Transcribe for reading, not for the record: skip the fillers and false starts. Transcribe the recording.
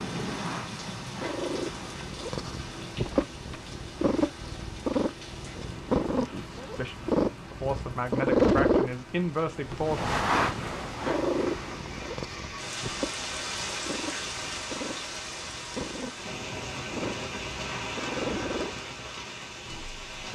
The force of magnetic attraction is inversely proportional.